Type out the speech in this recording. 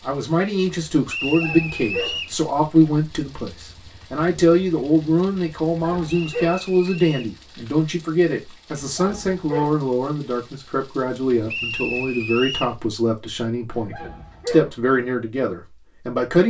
I was mighty anxious to explore the big cave, so off we went to the place. And I tell you, the old ruin they call Montezuma's Castle is a dandy, and don't you forget it. As the sun sank lower and lower, and the darkness crept gradually up, until only the very top was left a shining point, we stepped very near together, and by cutting